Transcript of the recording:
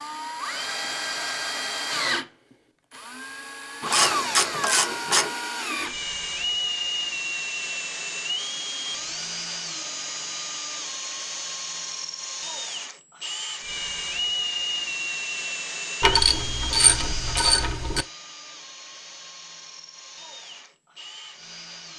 (no speech)